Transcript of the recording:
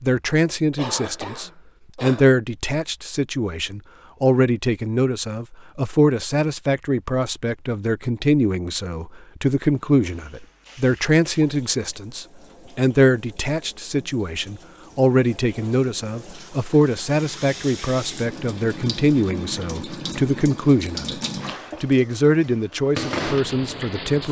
their transient existence, and their detached situation, already taken notice of, afford a satisfactory prospect of their continuing so to the conclusion of it. Their transient existence, and their detached situation, already taken notice of, afford a satisfactory prospect of their continuing so to the conclusion of it. To be exerted in the choice of persons for the temporary